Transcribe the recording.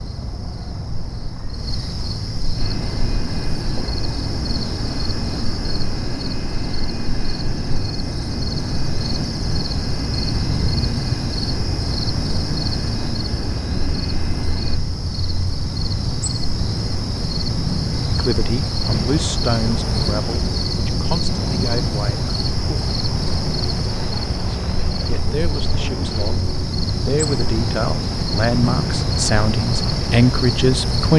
On loose stones and gravel which constantly gave way under foot. Yet there was the ship's log. There were the details, landmarks, soundings, anchorages,